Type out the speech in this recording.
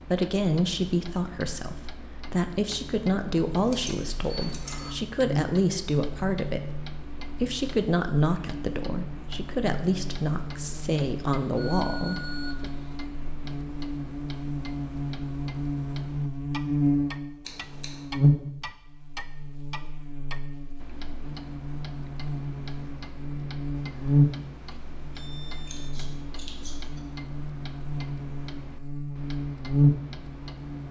But again she bethought herself that if she could not do all she was told, she could at least do a part of it. If she could not knock at the door, she could at least knock, say, on the wall.